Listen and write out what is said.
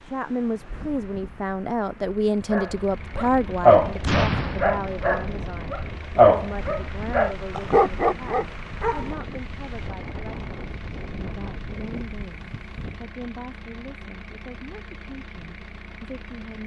Chapman was pleased when he found out that we intended to go up Paraguay and across the valley of the Amazon. As much of the ground over which we passed had not been covered by collectors. In about 1 day, but the ambassador listened with as much attention as if he had